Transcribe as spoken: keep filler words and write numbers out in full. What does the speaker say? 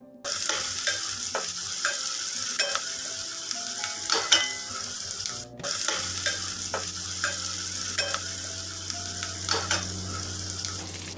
(no speech)